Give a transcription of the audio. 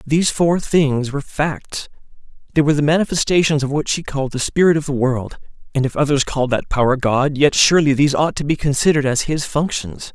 These 4 things were facts. They were the manifestations of what she called the spirit of the world, and if others called that power God, yet surely these ought to be considered as his functions.